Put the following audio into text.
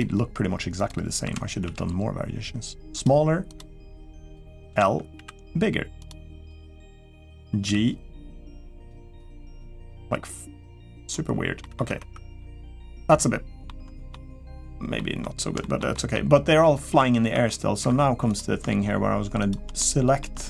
look pretty much exactly the same. I should have done more variations. Smaller, L, bigger, G, like super weird. Okay, that's a bit maybe not so good, but that's okay. But they're all flying in the air still. So now comes the thing here where I was going to select